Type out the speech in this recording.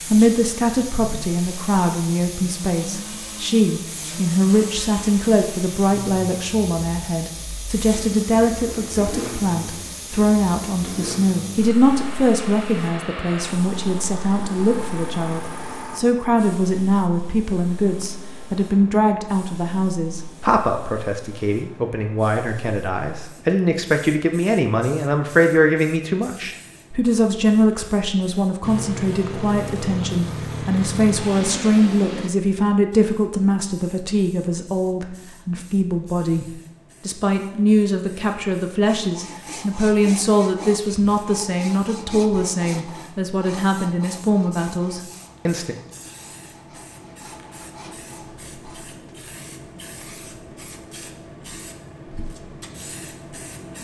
Amid the scattered property and the crowd in the open space, she, in her rich satin cloak with a bright lilac shawl on her head, suggested a delicate exotic plant thrown out onto the snow. He did not at first recognize the place from which he had set out to look for the child. So crowded was it now with people and goods that had been dragged out of the houses. "Papa," protested Katie, opening wide her candid eyes. "I didn't expect you to give me any money, and I'm afraid you are giving me too much." Kutuzov's general expression was one of concentrated, quiet attention, and his face wore a strained look as if he found it difficult to master the fatigue of his old and feeble body. Despite news of the capture of the flèches, Napoleon saw that this was not the same, not at all the same, as what had happened in his former battles. Instinct.